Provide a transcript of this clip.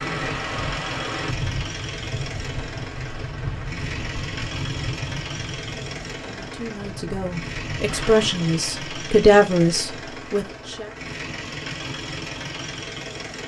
2 nights ago, expressionless, cadaverous, with